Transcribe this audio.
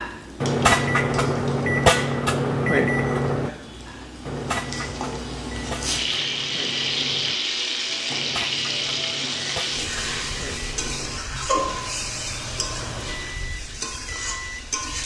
Wait.